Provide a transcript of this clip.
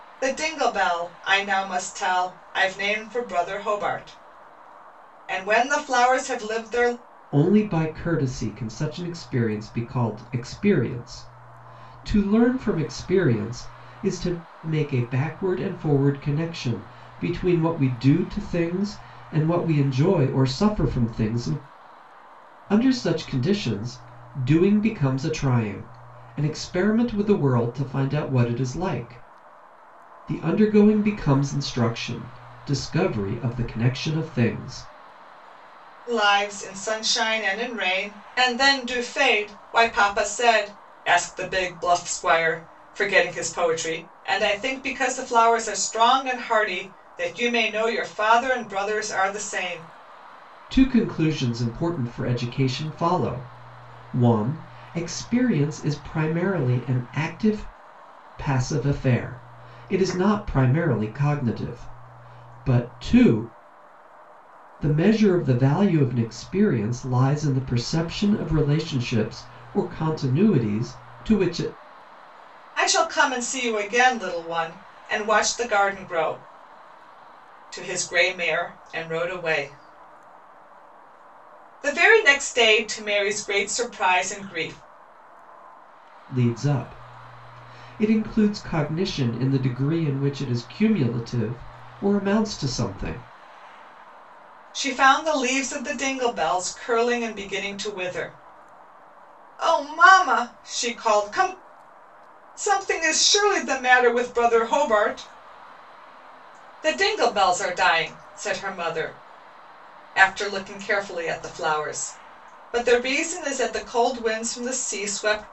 The dingle bell I now must tell I've named for Brother Hobart. And when the flowers have lived their... Only by courtesy can such an experience be called experience. To learn from experience is to make a backward and forward connection between what we do to things and what we enjoy or suffer from things. Under such conditions, doing becomes a trying, an experiment with the world to find out what it is like. The undergoing becomes instruction, discovery of the connection of things. Lives in sunshine and in rain, and then do fade, why Papa said, asked the big bluff squire, forgetting his poetry, and I think because the flowers are strong and hardy, that you may know your father and brothers are the same. Two conclusions important for education follow. 1. Experience is primarily an active, passive affair. It is not primarily cognitive. But 2. The measure of the value of an experience lies in the perception of relationships or continuities to which it... I shall come and see you again, little one, and watch the garden grow. To his gray mare, and rode away. The very next day, to Mary's great surprise and grief, leads up. It includes cognition in the degree in which it is cumulative or amounts to something. She found the leaves of the dingle bells curling and beginning to wither. "Oh, Mamma," she called, "come! Something is surely the matter with Brother Hobart." "The dingle bells are dying," said her mother, after looking carefully at the flowers. "But the reason is that the cold winds from the sea swept